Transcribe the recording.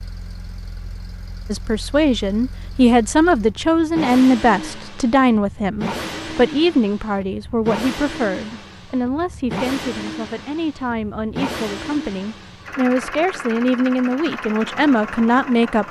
His persuasion, he had some of the chosen and the best to dine with him, but evening parties were what he preferred, and unless he fancied himself at any time unequal to company, there was scarcely an evening in the week in which Emma could not make up